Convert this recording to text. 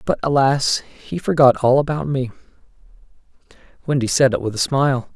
But alas, he forgot all about me. Wendy said it with a smile.